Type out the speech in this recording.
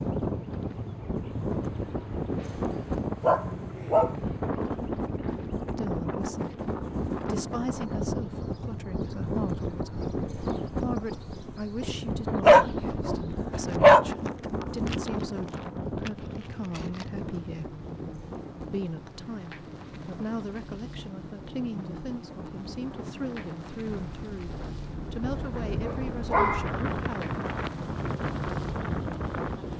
Still and whistling, despising herself for the fluttering of her heart all the time. Margaret, I wish you didn't like Helston so much. It didn't seem so perfectly calm and happy here. Been at the time, but now the recollection of her clinging defence of him seemed to thrill him through and through, to melt away every resolution and power.